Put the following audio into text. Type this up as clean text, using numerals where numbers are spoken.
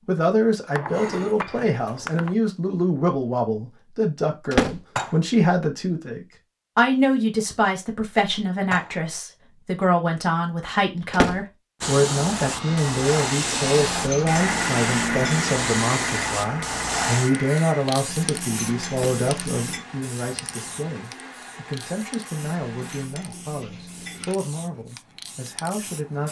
With others, I built a little playhouse and amused Lulu Wibblewobble, the duck girl, when she had the toothache. I know you despise the profession of an actress, the girl went on with heightened color. Were it not that here and there a weak soul is paralyzed by the presence of the monster fly, and we dare not allow sympathy to be swallowed up of even righteous display, a contemptuous denial would be enough follows, full of marvel, as how should it not